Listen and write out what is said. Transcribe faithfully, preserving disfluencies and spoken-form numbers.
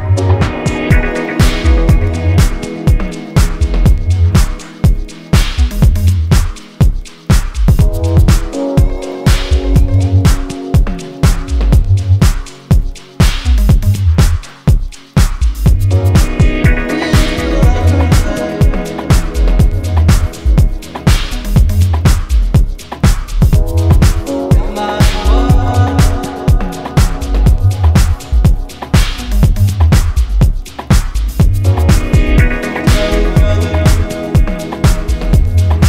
(no speech)